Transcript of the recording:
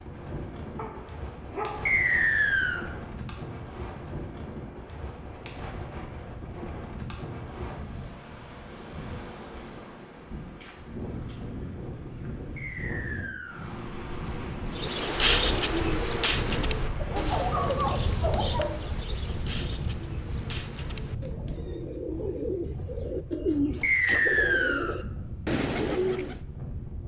(no speech)